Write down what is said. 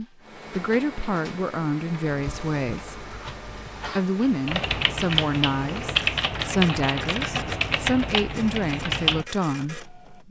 The greater part were earned in various ways. Of the women, some wore knives, some daggers, some ate and drank as they looked on.